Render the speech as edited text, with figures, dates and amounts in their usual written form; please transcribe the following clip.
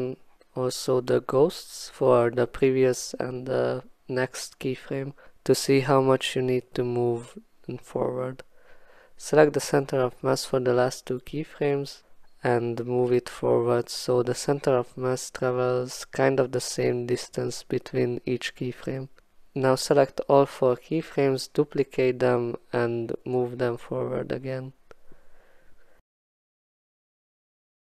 also the ghosts for the previous and the next keyframe to see how much you need to move forward. Select the center of mass for the last 2 keyframes and move it forward so the center of mass travels kind of the same distance between each keyframe. Now select all 4 keyframes, duplicate them and move them forward again.